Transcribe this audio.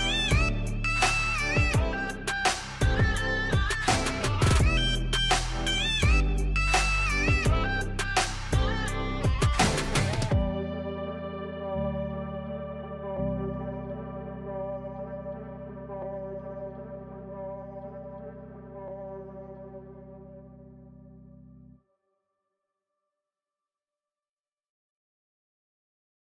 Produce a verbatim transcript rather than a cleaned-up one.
(no speech)